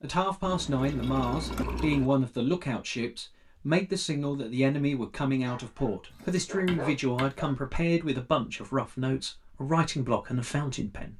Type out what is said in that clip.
At 9:30, the Mars, being one of the lookout ships, made the signal that the enemy were coming out of port. For this dreary vigil I'd come prepared with a bunch of rough notes, a writing block and a fountain pen.